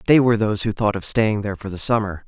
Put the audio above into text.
They were those who thought of staying there for the summer.